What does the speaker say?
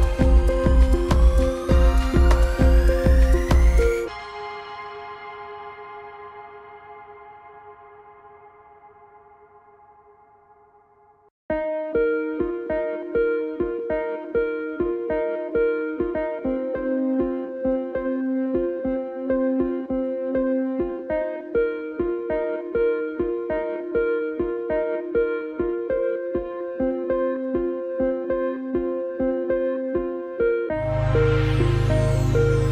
(no speech)